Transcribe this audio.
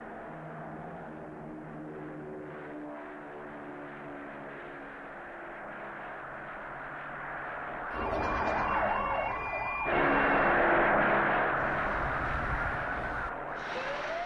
(no speech)